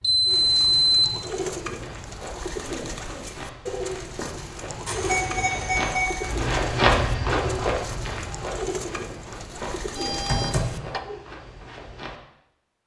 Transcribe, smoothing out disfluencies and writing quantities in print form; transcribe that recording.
(no speech)